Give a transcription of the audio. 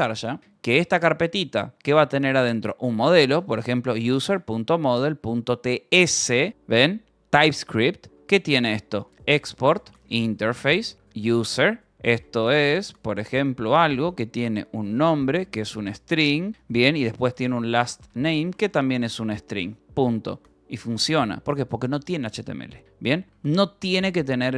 ya que esta carpetita que va a tener adentro un modelo, por ejemplo, user.model.ts, ¿ven? TypeScript, ¿qué tiene esto? Export, interface, user. Esto es, por ejemplo, algo que tiene un nombre, que es un string, bien, y después tiene un last name, que también es un string, punto. Y funciona. ¿Por qué? Porque no tiene HTML, ¿bien? No tiene que tener